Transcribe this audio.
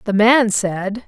The man said,